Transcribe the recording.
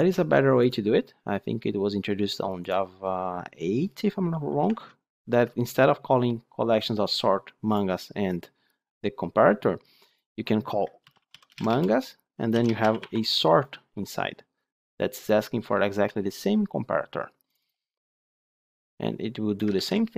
That is a better way to do it. I think it was introduced on Java 8, if I'm not wrong, that instead of calling collections.sort mangas and the comparator, you can call mangas and then you have a sort inside that's asking for exactly the same comparator. And it will do the same thing.